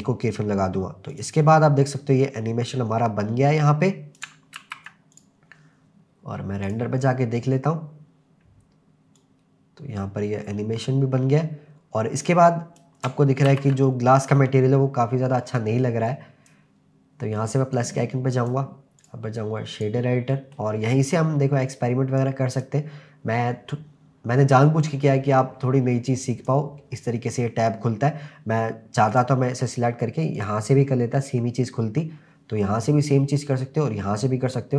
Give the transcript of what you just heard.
को की फ्रेम लगा दूंगा। तो इसके बाद आप देख सकते हो ये एनिमेशन हमारा बन गया है यहाँ पे, और मैं रेंडर पे जाके देख लेता हूँ। तो यहाँ पर ये एनिमेशन भी बन गया है, और इसके बाद आपको दिख रहा है कि जो ग्लास का मटेरियल है वो काफ़ी ज़्यादा अच्छा नहीं लग रहा है। तो यहाँ से मैं प्लस के आइकन पे जाऊँगा, अब मैं जाऊँगा शेडर एडिटर, और यहीं से हम देखो एक्सपेरिमेंट वगैरह कर सकते हैं। मैंने जानबूझ के किया है कि आप थोड़ी नई चीज़ सीख पाओ। इस तरीके से ये टैब खुलता है। मैं चाहता तो मैं इसे सिलेक्ट करके यहाँ से भी कर लेता, सेम ही चीज़ खुलती। तो यहाँ से भी सेम चीज़ कर सकते हो और यहाँ से भी कर सकते हो।